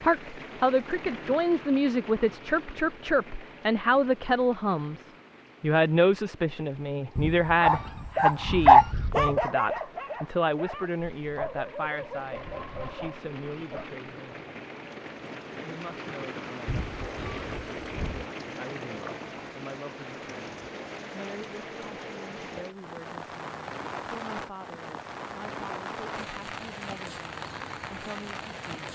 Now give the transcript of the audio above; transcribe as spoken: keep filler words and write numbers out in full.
Hark! How the cricket joins the music with its chirp, chirp, chirp, and how the kettle hums. You had no suspicion of me, neither had, had she, pointing to Dot, until I whispered in her ear at that fireside, and she so nearly betrayed me. You must know it from my love. I was in love, and my love was eternal. Mary, this is very word and my father is, my father, so compassionate and loving God, and tell me what you see.